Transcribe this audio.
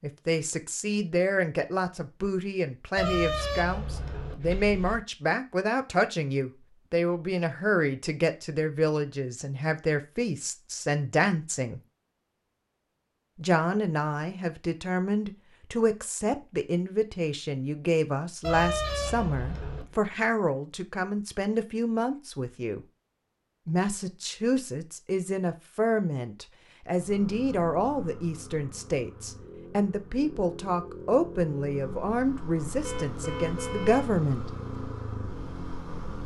If they succeed there and get lots of booty and plenty of scalps, they may march back without touching you. They will be in a hurry to get to their villages and have their feasts and dancing. John and I have determined to accept the invitation you gave us last summer for Harold to come and spend a few months with you. Massachusetts is in a ferment, as indeed are all the eastern states, and the people talk openly of armed resistance against the government.